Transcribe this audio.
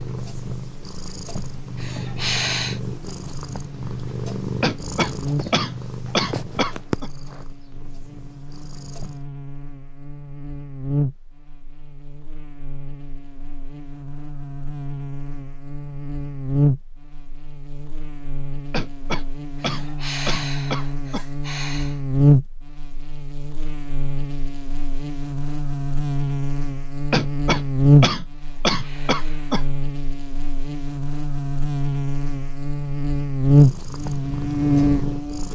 (no speech)